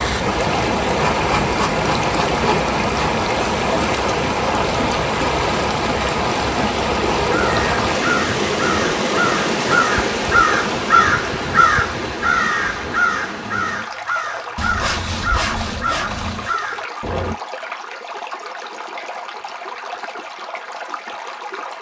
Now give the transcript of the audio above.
(no speech)